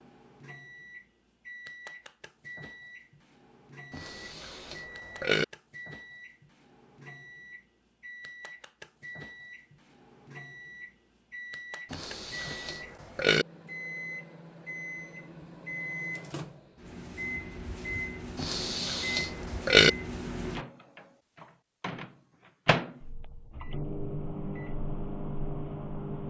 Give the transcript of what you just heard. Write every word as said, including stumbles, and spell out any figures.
(no speech)